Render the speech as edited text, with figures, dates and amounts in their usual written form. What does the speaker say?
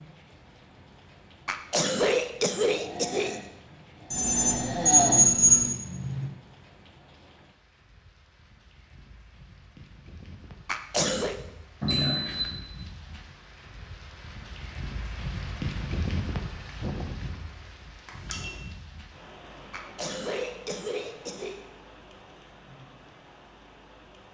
(no speech)